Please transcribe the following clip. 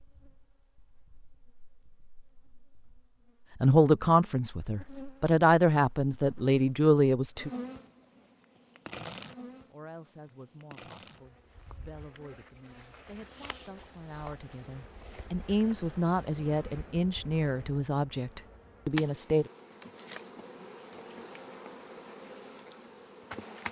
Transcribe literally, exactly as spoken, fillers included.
and hold a conference with her. But it either happened that Lady Julia was too, or else, as was more possible, Belle avoided the meeting. They had sat thus for an hour together, and Eames was not as yet an inch nearer to his object, to be in a state